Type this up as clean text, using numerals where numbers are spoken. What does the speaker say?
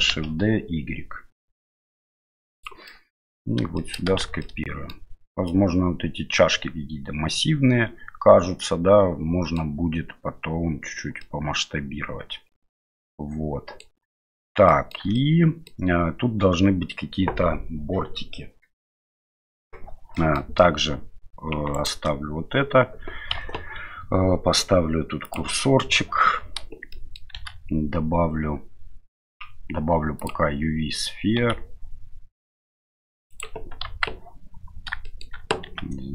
Shift-D, Y. И вот сюда скопируем. Возможно, вот эти чашки какие-то массивные кажутся, да, можно будет потом чуть-чуть помасштабировать. Вот. Так, и тут должны быть какие-то бортики. Также оставлю вот это. Поставлю тут курсорчик. Добавлю пока UV Sphere.